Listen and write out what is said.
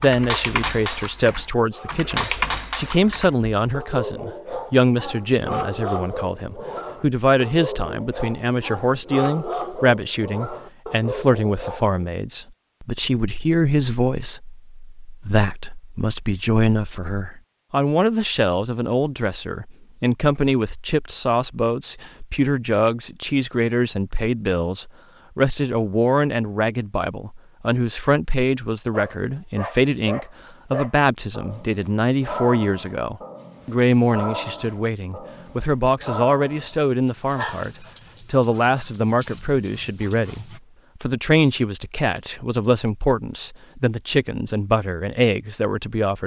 Then, as she retraced her steps towards the kitchen, she came suddenly on her cousin, young Mr. Jim, as everyone called him, who divided his time between amateur horse dealing, rabbit shooting, and flirting with the farm maids. But she would hear his voice. That must be joy enough for her. On one of the shelves of an old dresser, in company with chipped sauce boats, pewter jugs, cheese graters, and paid bills, rested a worn and ragged Bible, on whose front page was the record, in faded ink, of a baptism dated 94 years ago. Gray morning she stood waiting, with her boxes already stowed in the farm cart, till the last of the market produce should be ready. For the train she was to catch was of less importance than the chickens and butter and eggs that were to be offered